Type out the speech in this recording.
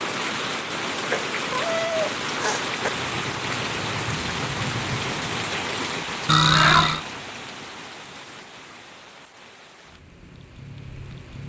(no speech)